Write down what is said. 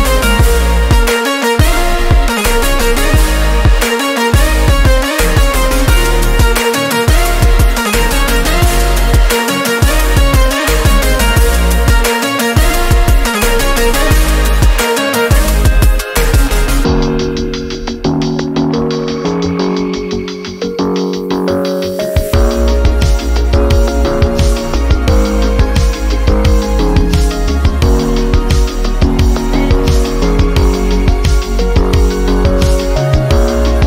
(no speech)